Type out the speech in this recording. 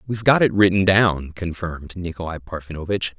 "We've got it written down," confirmed Nikolai Parfenovich.